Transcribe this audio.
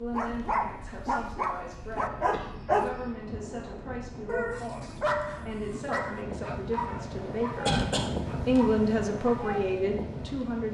and products have subsidized bread. The government has set a price below cost, and itself makes up the difference to the baker. England has appropriated $200